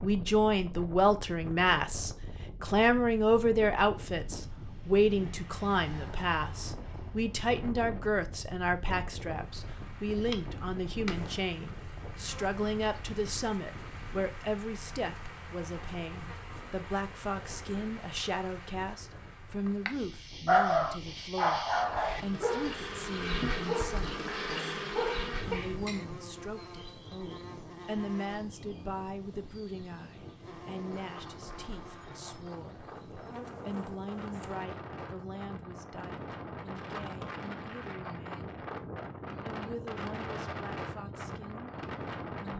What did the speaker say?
we joined the weltering mass, clambering over their outfits, waiting to climb the pass. We tightened our girths and our pack straps, we linked on the human chain, struggling up to the summit where every step was a pain. The black fox skin a shadow cast from the roof down to the floor, and sleek it seemed and soft, and the woman stroked it, oh, and the man stood by with a brooding eye, and gnashed his teeth and swore. And blinding bright the land was dight, and gay and glittering May, and with a wondrous black fox skin